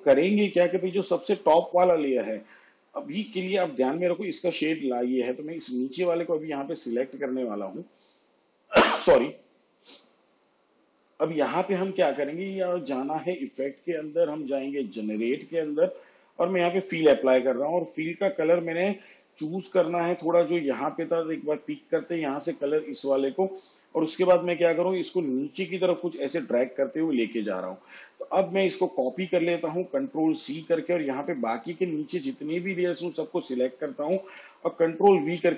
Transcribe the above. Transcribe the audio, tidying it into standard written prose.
करेंगे क्या कि भाई जो सबसे टॉप वाला लेयर है, अभी के लिए आप ध्यान में रखो, इसका शेड लाइए है, तो मैं इस नीचे वाले को अभी यहाँ पे सिलेक्ट करने वाला हूं। सॉरी, अब यहाँ पे हम क्या करेंगे, या जाना है इफेक्ट के अंदर, हम जाएंगे जनरेट के अंदर, और मैं यहाँ पे फील अप्लाई कर रहा हूँ, और फील का कलर मैंने चूज करना है थोड़ा जो यहाँ पे था, एक बार पिक करते हैं यहाँ से कलर इस वाले को, और उसके बाद मैं क्या करूँ, इसको नीचे की तरफ कुछ ऐसे ड्रैग करते हुए लेके जा रहा हूँ। तो अब मैं इसको कॉपी कर लेता हूँ Ctrl+C करके, और यहाँ पे बाकी के नीचे जितने भी लेयर्स हूँ सबको सिलेक्ट करता हूँ और Ctrl+V करके